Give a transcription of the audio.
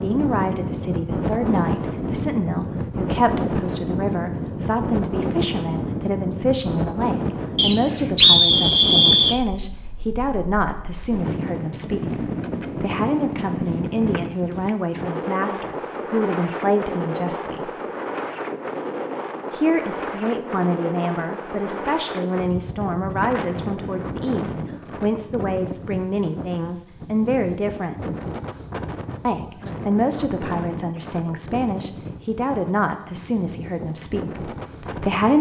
Being arrived at the city the third night, the sentinel, who kept the coast of the river, thought them to be fishermen that had been fishing in the lake, and most of the pirates understanding Spanish, he doubted not as soon as he heard them speaking. They had in their company an Indian who had run away from his master, who would have enslaved him unjustly. Here is great quantity of amber, but especially when any storm arises from towards the east, whence the waves bring many things, and very different. And most of the pirates understanding Spanish, he doubted not as soon as he heard them speak. They had